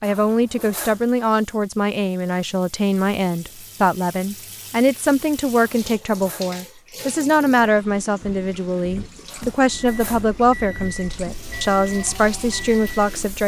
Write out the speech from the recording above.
I have only to go stubbornly on towards my aim and I shall attain my end, thought Levin. And it's something to work and take trouble for. This is not a matter of myself individually. The question of the public welfare comes into it. Shells and sparsely strewn with blocks of dry